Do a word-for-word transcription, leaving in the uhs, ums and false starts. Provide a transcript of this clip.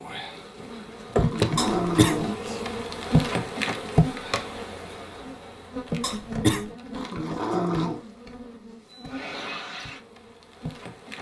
(no speech)